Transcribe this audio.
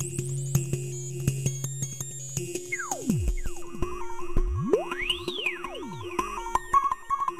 (no speech)